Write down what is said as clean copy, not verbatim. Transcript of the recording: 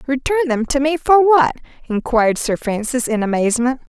"Return them to me for what?" inquired Sir Francis in amazement.